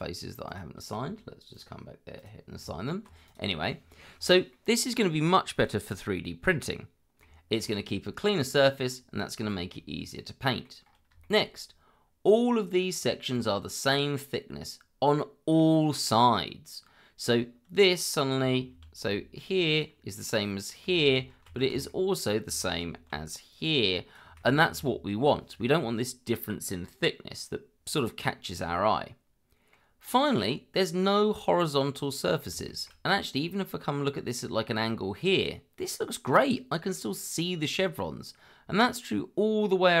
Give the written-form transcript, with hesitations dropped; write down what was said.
faces that I haven't assigned. Let's just come back there, hit and assign them. Anyway, so this is going to be much better for 3D printing. It's going to keep a cleaner surface, and that's going to make it easier to paint. Next, all of these sections are the same thickness on all sides. So this suddenly, so here is the same as here, but it is also the same as here. And that's what we want. We don't want this difference in thickness that sort of catches our eye. Finally, there's no horizontal surfaces. And actually, even if I come look at this at like an angle here, this looks great. I can still see the chevrons. And that's true all the way